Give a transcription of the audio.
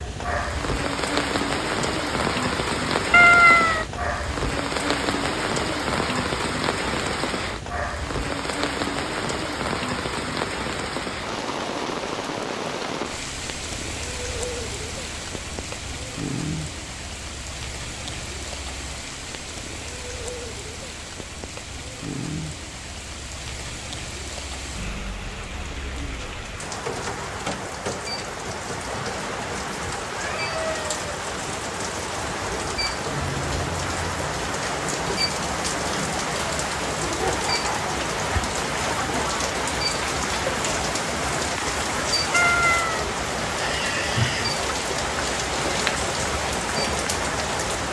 (no speech)